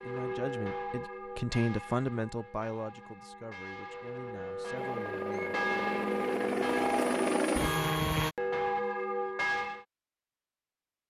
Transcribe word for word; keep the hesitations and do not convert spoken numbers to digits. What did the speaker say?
In my judgment, it contained a fundamental biological discovery which only now, several years later,